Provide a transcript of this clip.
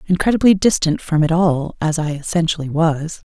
incredibly distant from it all, as I essentially was.